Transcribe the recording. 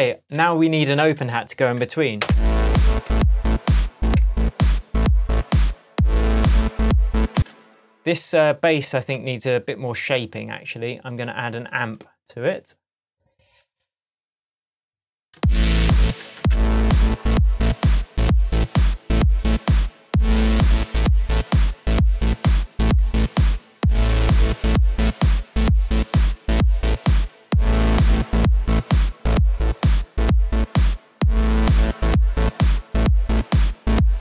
Okay, now we need an open hat to go in between. This bass I think needs a bit more shaping actually. I'm going to add an amp to it.